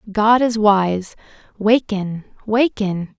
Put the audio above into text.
God is wise. Waken, waken.